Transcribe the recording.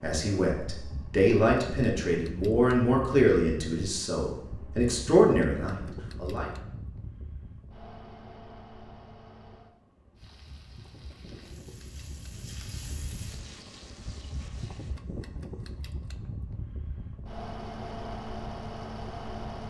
As he went, daylight penetrated more and more clearly into his soul. An extraordinary night, a light.